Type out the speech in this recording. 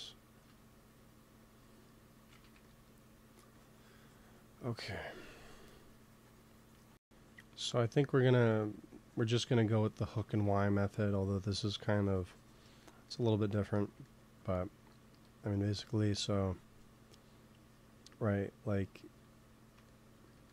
Okay. So I think we're just gonna go with the hook and Y method, although this is it's a little bit different, but I mean basically, so right, like